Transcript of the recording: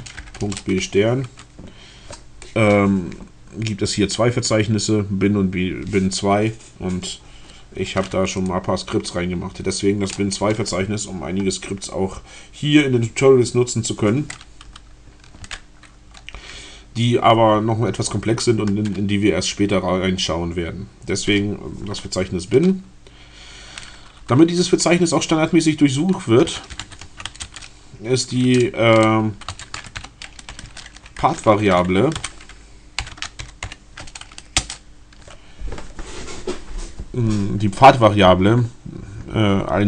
Punkt B Stern. Gibt es hier 2 Verzeichnisse, bin und bin 2, und ich habe da schon mal ein paar Skripts reingemacht. Deswegen das bin 2 Verzeichnis, um einige Skripts auch hier in den Tutorials nutzen zu können, die aber noch etwas komplex sind und in die wir erst später reinschauen werden. Deswegen das Verzeichnis bin. Damit dieses Verzeichnis auch standardmäßig durchsucht wird, ist die Path-Variable ein